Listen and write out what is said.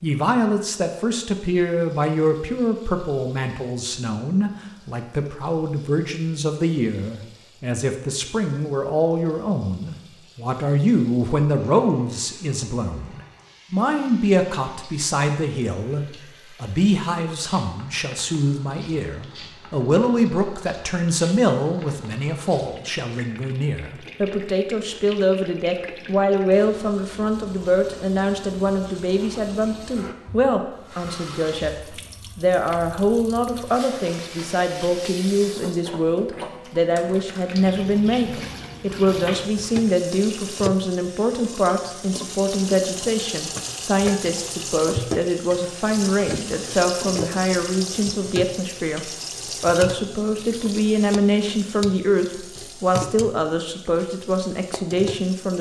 Ye violets that first appear by your pure purple mantles known, like the proud virgins of the year, as if the spring were all your own, what are you when the rose is blown? Mine be a cot beside the hill, a beehive's hum shall soothe my ear, a willowy brook that turns a mill with many a fall shall linger near. A potato spilled over the deck, while a wail from the front of the boat announced that one of the babies had bumped too. Well, answered Joseph, there are a whole lot of other things beside balky mules in this world that I wish had never been made. It will thus be seen that dew performs an important part in supporting vegetation. Scientists suppose that it was a fine rain that fell from the higher regions of the atmosphere. Others supposed it to be an emanation from the earth, while still others supposed it was an exudation from the